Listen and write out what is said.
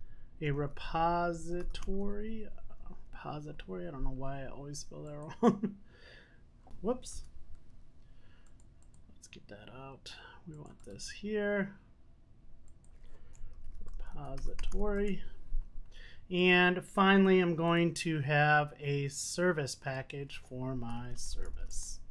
A repository. Repository. I don't know why I always spell that wrong. Whoops. Let's get that out. We want this here. Repository. And finally, I'm going to have a service package for my service.